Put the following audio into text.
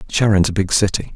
Sharon's a big city.